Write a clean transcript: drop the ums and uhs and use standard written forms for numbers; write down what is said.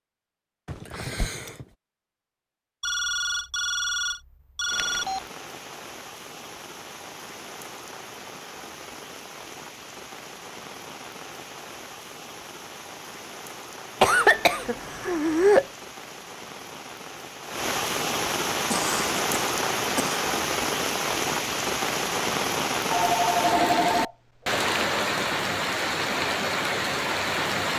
(no speech)